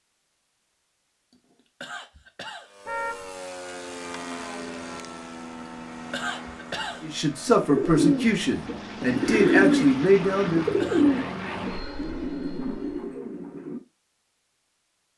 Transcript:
You should suffer persecution, and did actually lay down your...